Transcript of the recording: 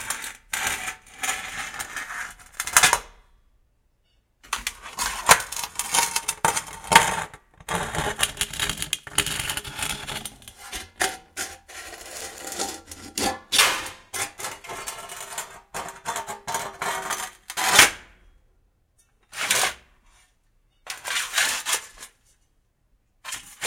(no speech)